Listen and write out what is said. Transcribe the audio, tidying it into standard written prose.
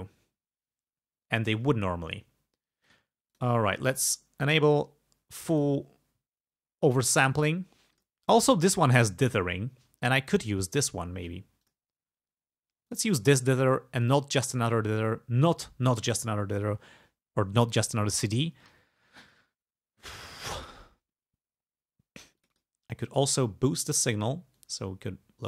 and they would normally. All right, let's enable full oversampling. Also, this one has dithering, and I could use this one maybe. Let's use this dither and not just another dither, not just another dither, or not just another CD. I could also boost the signal, so we could